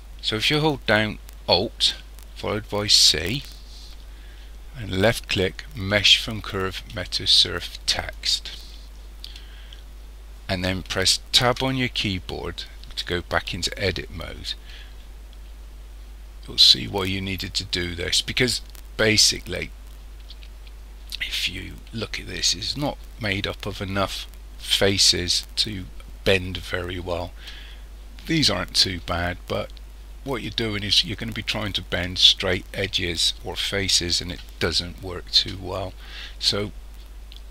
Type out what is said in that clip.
So if you hold down Alt followed by C and left click Mesh from Curve Metasurf Text, and then press Tab on your keyboard to go back into edit mode, you'll see why you needed to do this, because basically if you look at this, it's not made up of enough faces to bend very well. These aren't too bad, but what you're doing is you're going to be trying to bend straight edges or faces and it doesn't work too well. So